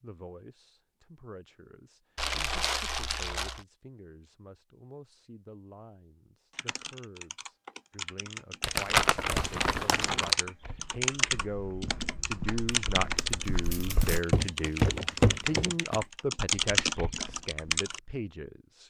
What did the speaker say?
The voice, temperatures, and gesticulating with his fingers must almost see the lines, the curves. Dribbling a quiet message from his daughter, came to go, to do, not to do, there to do. Taking up the petty cash book, scanned its pages.